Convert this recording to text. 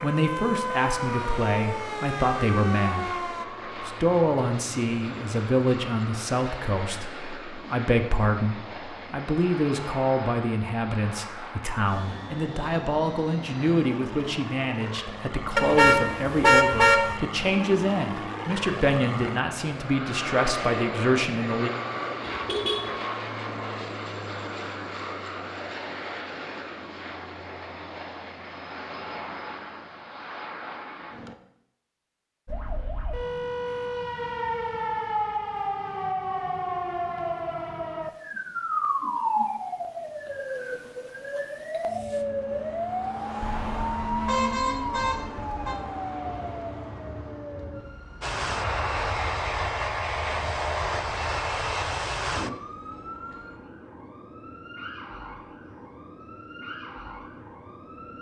When they first asked me to play, I thought they were mad. Storwell-on-Sea is a village on the south coast. I beg pardon. I believe it is called by the inhabitants a town, and the diabolical ingenuity with which he managed, at the close of every over, to change his end. Mr. Benyon did not seem to be distressed by the exertion in the league.